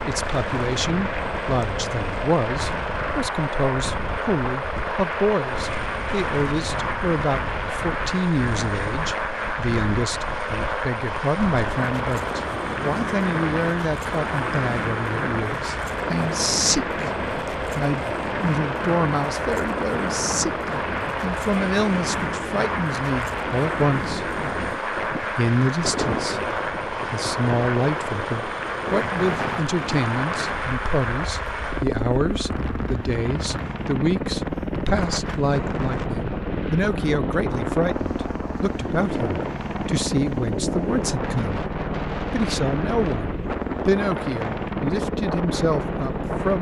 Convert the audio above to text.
Its population, large than it was composed wholly of boys. The oldest were about 14 years of age. The youngest, I beg your pardon, my friend, but why then are you wearing that cotton bag over your ears? I am sick. My little dormouse, very, very sick. And from an illness which frightens me. All at once, in the distance, a small light flickered. What with entertainments and parties, the hours, the days, the weeks passed like lightning. Pinocchio, greatly frightened, looked about him to see whence the words had come, but he saw no one. Pinocchio lifted himself up from